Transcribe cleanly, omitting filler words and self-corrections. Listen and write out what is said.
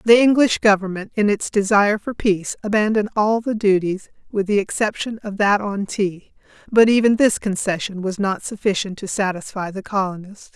The English government, in its desire for peace, abandoned all the duties with the exception of that on tea, but even this concession was not sufficient to satisfy the colonists.